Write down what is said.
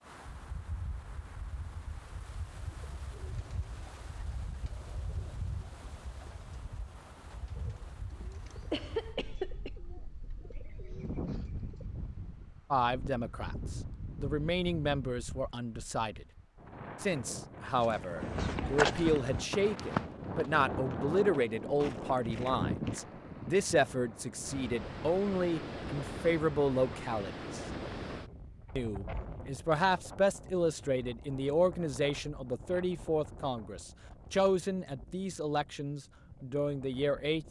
5 Democrats. The remaining members were undecided. Since, however, the repeal had shaken, but not obliterated old party lines, this effort succeeded only in favorable localities. New is perhaps best illustrated in the organization of the 34th Congress, chosen at these elections during the year